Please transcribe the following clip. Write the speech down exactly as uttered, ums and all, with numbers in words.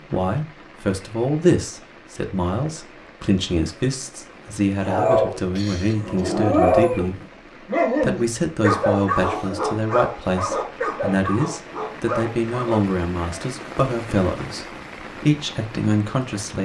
"Why, first of all, this," said Miles, clenching his fists as he had a habit of doing when anything stirred him deeply. "That we set those vile bachelors to their right place, and that is, that they be no longer our masters, but our fellows, each acting unconsciously